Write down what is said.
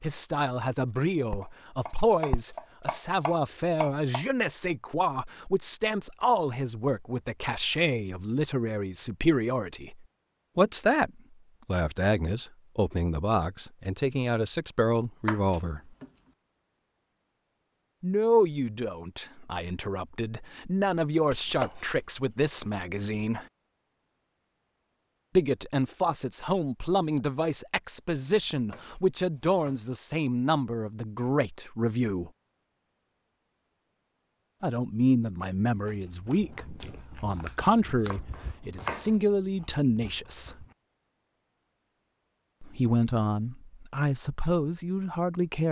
His style has a brio, a poise, a savoir-faire, a je ne sais quoi, which stamps all his work with the cachet of literary superiority. "What's that?" laughed Agnes, opening the box and taking out a 6-barreled revolver. "No, you don't," I interrupted. "None of your sharp tricks with this magazine." Bigot and Fawcett's home plumbing device exposition, which adorns the same number of the Great Review. I don't mean that my memory is weak. On the contrary, it is singularly tenacious. He went on, "I suppose you'd hardly care